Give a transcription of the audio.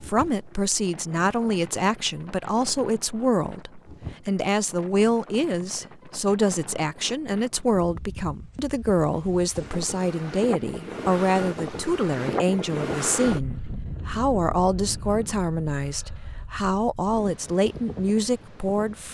From it proceeds not only its action, but also its world. And as the will is, so does its action and its world become. To the girl who is the presiding deity, or rather the tutelary angel of the scene, how are all discords harmonized? How all its latent music poured